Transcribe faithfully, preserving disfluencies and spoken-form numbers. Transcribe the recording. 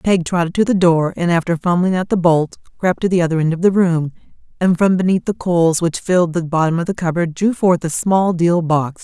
Peg trotted to the door and, after fumbling at the bolt, crept to the other end of the room, and from beneath the coals which filled the bottom of the cupboard drew forth a small deal box.